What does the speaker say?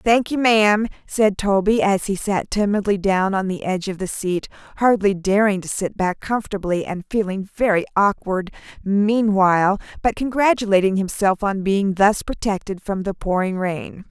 "Thank you, ma'am," said Toby as he sat timidly down on the edge of the seat, hardly daring to sit back comfortably and feeling very awkward meanwhile, but congratulating himself on being thus protected from the pouring rain.